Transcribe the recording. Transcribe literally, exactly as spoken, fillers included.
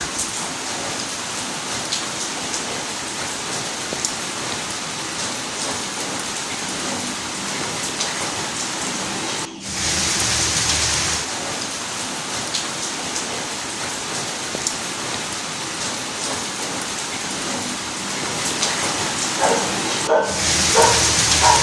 (no speech)